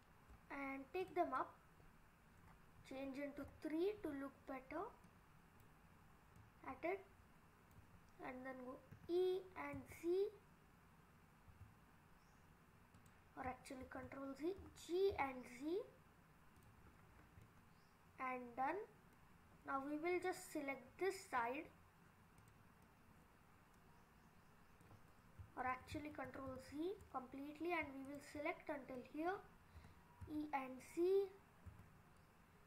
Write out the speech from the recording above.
and take them up, change into 3 to look better at it, and then go E and Z, or actually Control Z, G and Z, and done. Now we will just select this side, or actually Control Z completely, and we will select until here, E and Z,